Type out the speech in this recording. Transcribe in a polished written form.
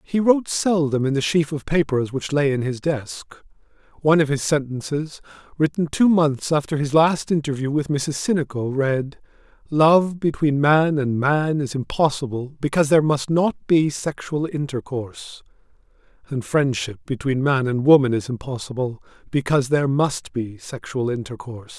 He wrote seldom in the sheaf of papers which lay in his desk. One of his sentences, written 2 months after his last interview with Mrs. Sinico, read, "Love between man and man is impossible because there must not be sexual intercourse. And friendship between man and woman is impossible because there must be sexual intercourse."